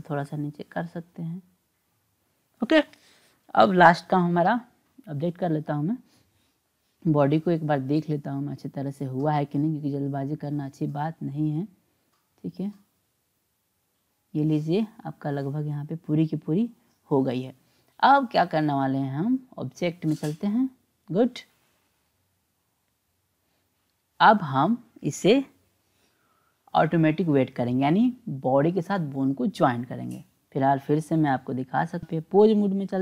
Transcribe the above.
थोड़ा सा नीचे कर सकते हैं। ओके, अब लास्ट का हमारा अपडेट कर लेता हूँ मैं। बॉडी को एक बार देख लेता हूँ मैं अच्छी तरह से हुआ है कि नहीं, क्योंकि जल्दबाजी करना अच्छी बात नहीं है। ठीक है, ये लीजिए आपका लगभग यहाँ पे पूरी की पूरी हो गई है। अब क्या करने वाले हैं, हम ऑब्जेक्ट में चलते हैं। गुड, अब हम इसे ऑटोमेटिक वेट करेंगे, यानी बॉडी के साथ बोन को ज्वाइन करेंगे। फिलहाल फिर से मैं आपको दिखा सकते हैं, पोज मोड में चल